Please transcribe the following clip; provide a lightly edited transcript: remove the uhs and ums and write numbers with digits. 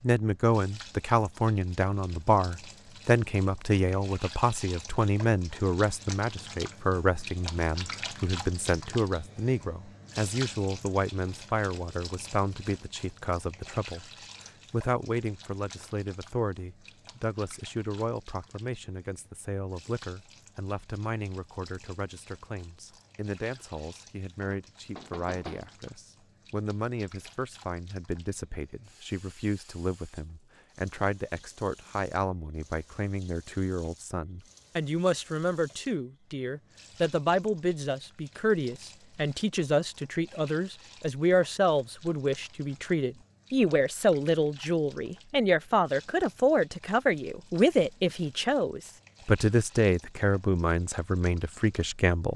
Ned McGowan, the Californian down on the bar, then came up to Yale with a posse of 20 men to arrest the magistrate for arresting the man who had been sent to arrest the Negro. As usual, the white men's firewater was found to be the chief cause of the trouble. Without waiting for legislative authority, Douglas issued a royal proclamation against the sale of liquor and left a mining recorder to register claims. In the dance halls, he had married a cheap variety actress. When the money of his first fine had been dissipated, she refused to live with him and tried to extort high alimony by claiming their 2-year-old son. And you must remember too, dear, that the Bible bids us be courteous and teaches us to treat others as we ourselves would wish to be treated. You wear so little jewelry, and your father could afford to cover you with it if he chose. But to this day, the Caribou mines have remained a freakish gamble.